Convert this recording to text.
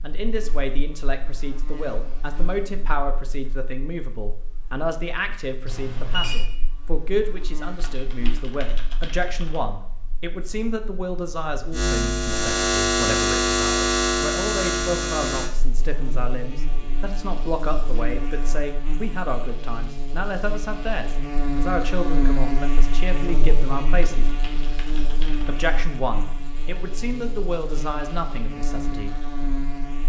and in this way the intellect precedes the will, as the motive power precedes the thing movable, and as the active precedes the passive, for good which is understood moves the will. Objection 1. It would seem that the will desires all things consecutively, whatever it desires. Where old age bulks our knocks and stiffens our limbs, let us not block up the way, but say, we had our good times, now let others have theirs. As our children come on, let us cheerfully give them our places. Objection 1. It would seem that the will desires nothing of necessity.